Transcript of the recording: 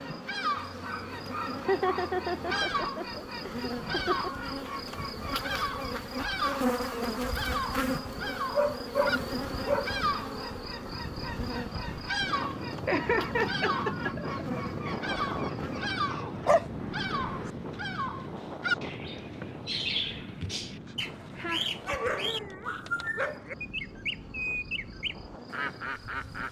(no speech)